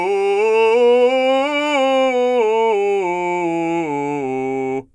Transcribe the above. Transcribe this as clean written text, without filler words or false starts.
(no speech)